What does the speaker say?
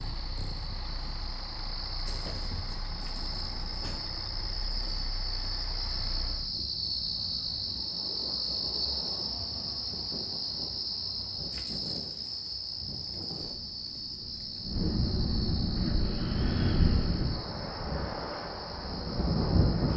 (no speech)